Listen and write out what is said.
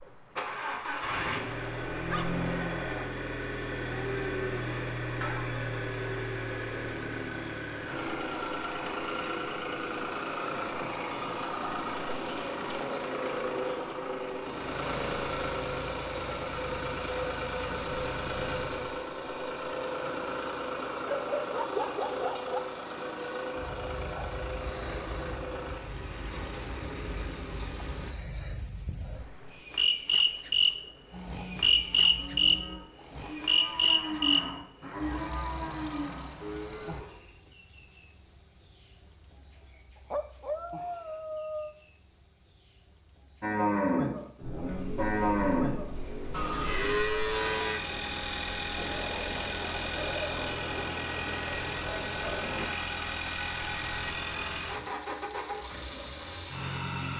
(no speech)